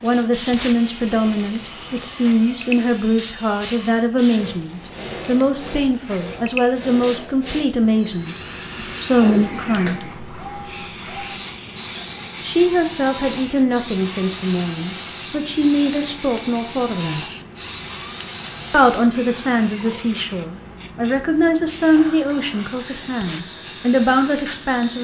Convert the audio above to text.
One of the sentiments predominant, it seems, in her bruised heart is that of amazement, the most painful as well as the most complete amazement at so many crimes. She herself had eaten nothing since the morning, but she neither spoke nor thought of that. Out onto the sands of the seashore, I recognized the sound of the ocean close at hand, and the boundless expanse of